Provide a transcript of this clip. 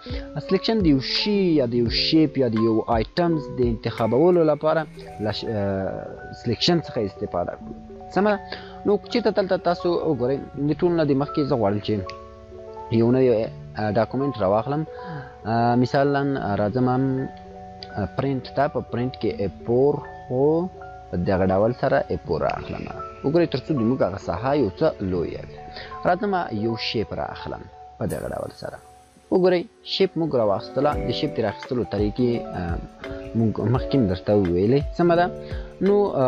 سلیکشن د یو شي یا د یو شیپ یا د یو آیټمز د انتخابولو لپاره سلیکشن څخه استفاده کړو. سمه نو چېرته دلته تاسو وګورئ د ټول نه د مخکې زه غواړم چې یو نوی ډاکومنټ راواخلم. مثالا راځم پرنټ ته، په پرنټ کې A4 خو په دغه ډول سره A4 رااخلم. وګورئ تر څو زموږ هغه ساحه یو څه لویه وي. راځم یو شیپ رااخلم په دغه ډول سره. وګورئ شیپ موږ راواخیستله. د شیپ د راخیستلو طریقې موږ مخکې درته وویلې، سمه ده. نو